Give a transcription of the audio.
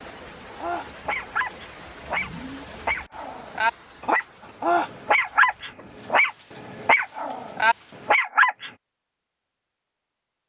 (no speech)